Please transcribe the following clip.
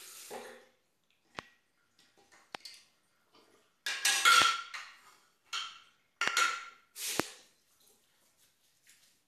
(no speech)